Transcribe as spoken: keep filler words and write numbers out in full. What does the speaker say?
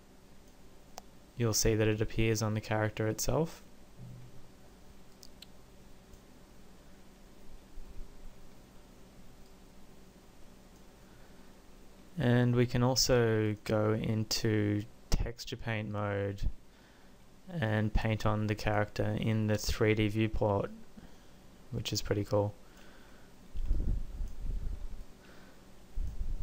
you'll see that it appears on the character itself. And we can also go into texture paint mode and paint on the character in the three D viewport, which is pretty cool.